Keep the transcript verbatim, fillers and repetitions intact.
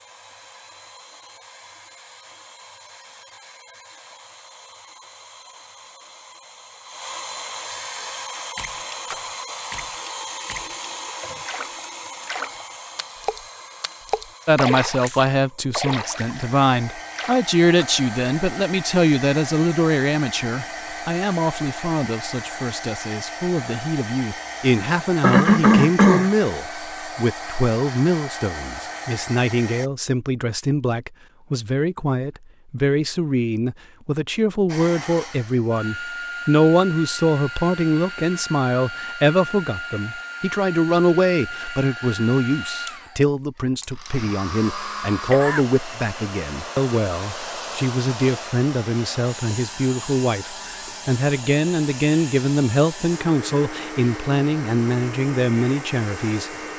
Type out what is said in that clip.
Flatter myself I have to some extent divined. I jeered at you then, but let me tell you that as a literary amateur, I am awfully fond of such first essays, full of the heat of youth. In half an hour he came to a mill with twelve millstones. Miss Nightingale, simply dressed in black, was very quiet, very serene, with a cheerful word for everyone. No one who saw her parting look and smile ever forgot them. He tried to run away, but it was no use, till the prince took pity on him and called the whip back again. Well, well, she was a dear friend of himself and his beautiful wife, and had again and again given them help and counsel in planning and managing their many charities.